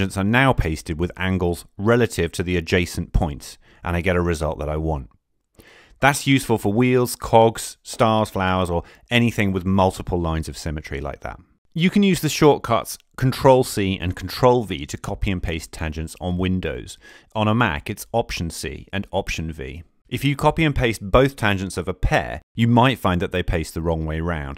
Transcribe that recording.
are now pasted with angles relative to the adjacent points, and I get a result that I want. That's useful for wheels, cogs, stars, flowers, or anything with multiple lines of symmetry like that. You can use the shortcuts Ctrl-C and Ctrl-V to copy and paste tangents on Windows. On a Mac, it's Option-C and Option-V. If you copy and paste both tangents of a pair, you might find that they paste the wrong way round.